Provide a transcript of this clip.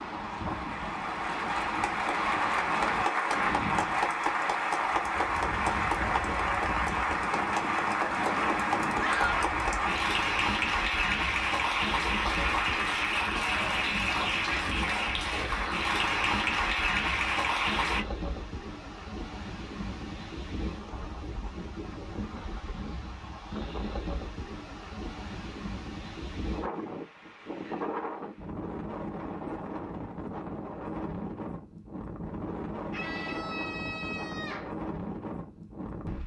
(no speech)